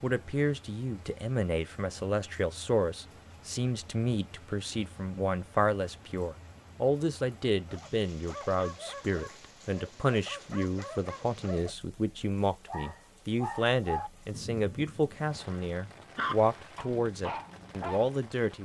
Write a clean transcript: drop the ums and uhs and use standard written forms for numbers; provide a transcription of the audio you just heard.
What appears to you to emanate from a celestial source seems to me to proceed from one far less pure. All this I did to bend your proud spirit, and to punish you for the haughtiness with which you mocked me. The youth landed, and seeing a beautiful castle near, walked towards it, and all the dirty